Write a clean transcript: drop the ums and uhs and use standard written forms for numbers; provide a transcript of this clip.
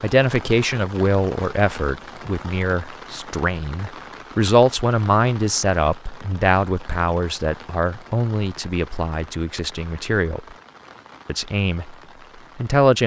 Identification of will or effort with mere strain results when a mind is set up, endowed with powers that are only to be applied to existing material. Its aim. Intelligent